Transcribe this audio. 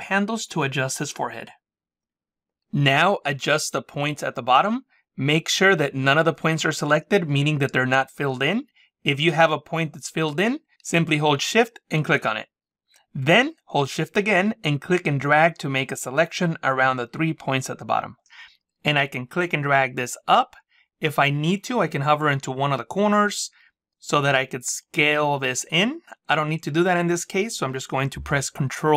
handles to adjust his forehead. Now adjust the points at the bottom. Make sure that none of the points are selected, meaning that they're not filled in. If you have a point that's filled in, simply hold Shift and click on it. Then hold Shift again and click and drag to make a selection around the 3 points at the bottom. And I can click and drag this up. If I need to, I can hover into one of the corners so that I could scale this in. I don't need to do that in this case, so I'm just going to press Ctrl